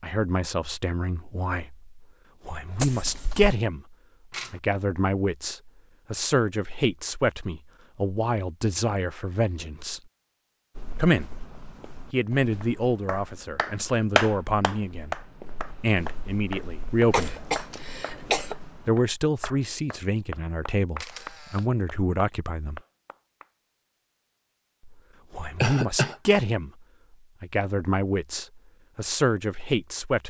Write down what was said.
I heard myself stammering, "Why, we must get him!" I gathered my wits. A surge of hate swept me, a wild desire for vengeance. "Come in," he admitted the older officer, and slammed the door upon me again. And, immediately, reopened it. There were still 3 seats vacant at our table. I wondered who would occupy them. "Why, we must get him!" I gathered my wits. A surge of hate swept